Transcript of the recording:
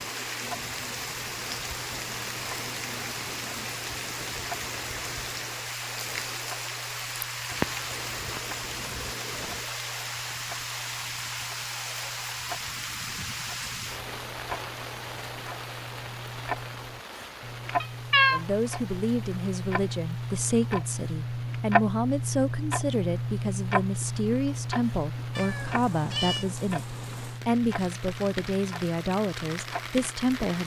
Those who believed in his religion, the sacred city, and Muhammad so considered it because of the mysterious temple, or Kaaba, that was in it, and because before the days of the idolaters, this temple had